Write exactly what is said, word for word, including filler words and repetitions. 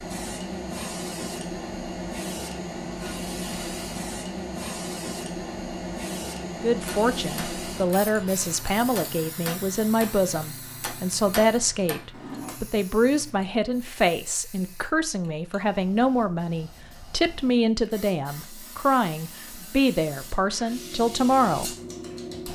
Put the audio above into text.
Good fortune. The letter Missus Pamela gave me was in my bosom, and so that escaped. But they bruised my head and face, and cursing me for having no more money, tipped me into the dam, crying, "Be there, parson, till tomorrow."